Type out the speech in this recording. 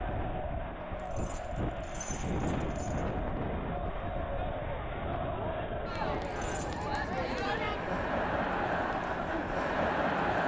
(no speech)